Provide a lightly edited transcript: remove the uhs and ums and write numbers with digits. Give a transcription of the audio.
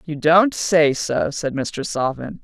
"You don't say so," said Mr. Soffin.